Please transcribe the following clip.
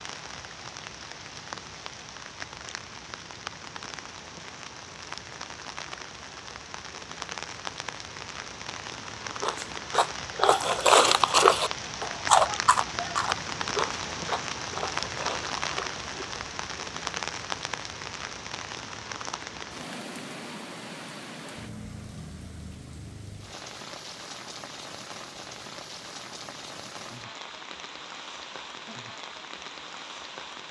(no speech)